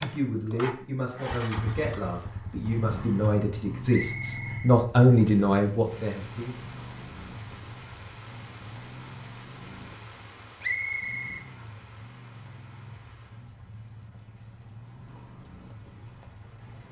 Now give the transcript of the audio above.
If you would live, you must not only forget love, but you must deny that it exists, not only deny what there has been.